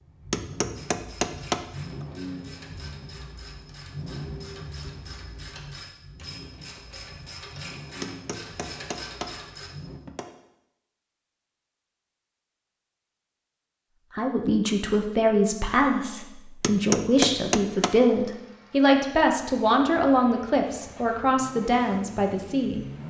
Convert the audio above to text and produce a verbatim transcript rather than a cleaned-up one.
I will lead you to a fairy's palace, and your wish shall be fulfilled." He liked best to wander along the cliffs or across the downs by the sea.